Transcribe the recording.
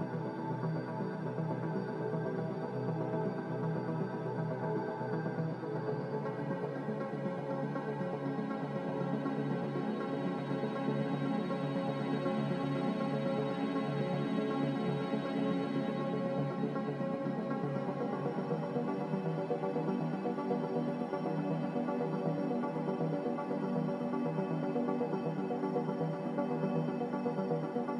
(no speech)